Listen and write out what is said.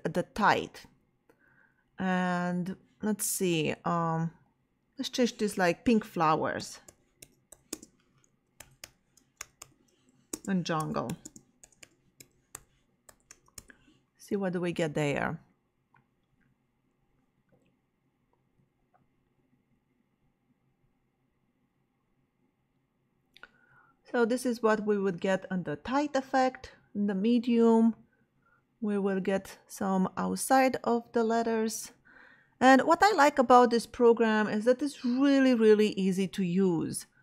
the tide. And let's see, let's change this like pink flowers and jungle. See what do we get there. So this is what we would get on the tide effect. In the medium, we will get some outside of the letters. And what I like about this program is that it's really, really easy to use.